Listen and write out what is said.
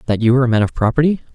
That you were a man of property?